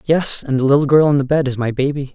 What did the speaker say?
Yes, and the little girl in the bed is my baby.